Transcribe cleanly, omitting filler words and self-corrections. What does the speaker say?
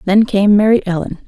Then came Mary Ellen,